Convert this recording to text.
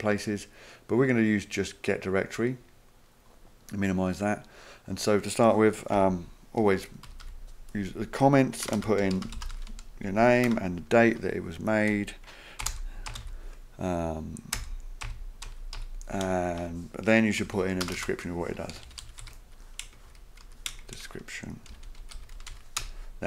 places, but we're going to use just get directory, minimize that. And so to start with, always use the comments and put in your name and the date that it was made, and then you should put in a description of what it does. Description.